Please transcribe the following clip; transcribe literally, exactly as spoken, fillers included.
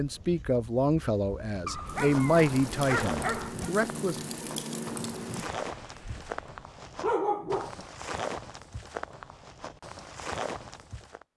and speak of Longfellow as a mighty Titan, reckless.